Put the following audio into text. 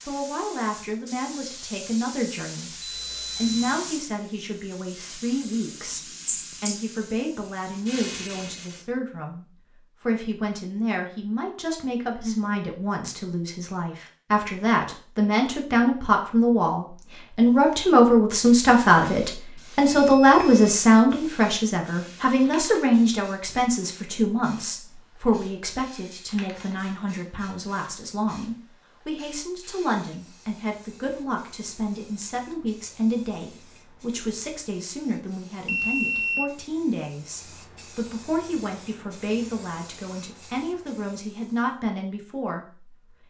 So a while after, the man was to take another journey, and now he said he should be away 3 weeks, and he forbade the lad anew to go into the third room, for if he went in there, he might just make up his mind at once to lose his life. After that, the man took down a pot from the wall, and rubbed him over with some stuff out of it, and so the lad was as sound and fresh as ever, having thus arranged our expenses for 2 months, for we expected to make the £900 last as long. We hastened to London, and had the good luck to spend it in 7 weeks and a day, which was 6 days sooner than we had intended, 14 days. But before he went, he forbade the lad to go into any of the rooms he had not been in before,